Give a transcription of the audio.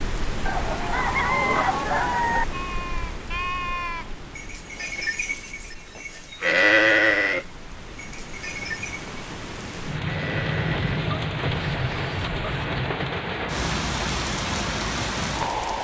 (no speech)